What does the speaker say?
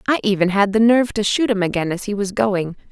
I even had the nerve to shoot him again as he was going,